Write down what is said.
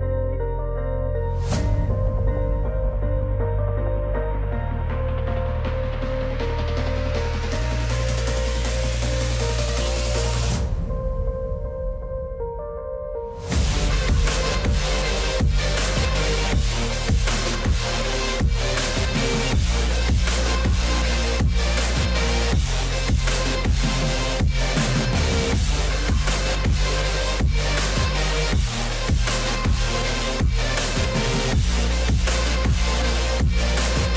(no speech)